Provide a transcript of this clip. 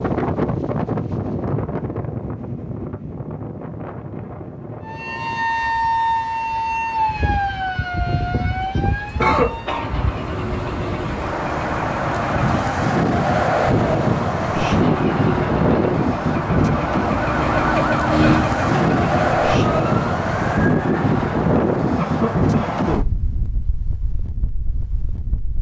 (no speech)